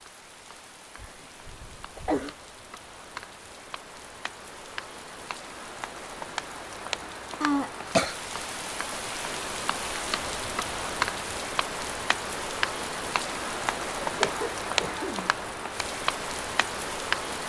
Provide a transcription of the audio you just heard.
(no speech)